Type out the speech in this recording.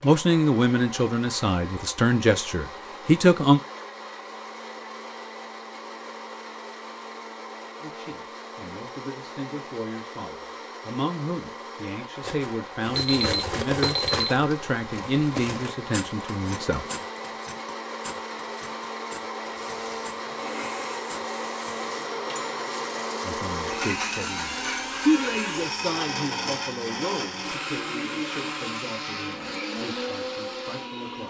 Motioning the women and children aside with a stern gesture, he took Uncle Chief and most of the distinguished warriors followed, among whom the anxious Heyward found means to enter without attracting any dangerous attention to himself. He lays aside his buffalo robe to take the shape and darken his frightful o'clock.